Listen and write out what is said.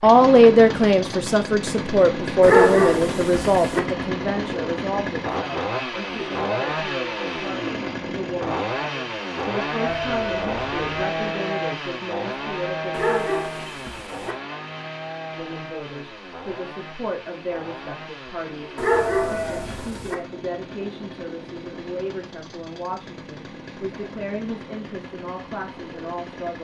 All laid their claims for suffrage support before the women, with the result that the convention resolved about it. For the first time in history, representatives of most political parties voters for the support of their respective parties. Speaking at the dedication services of the Labor Temple in Washington, was declaring his interest in all classes and all struggles.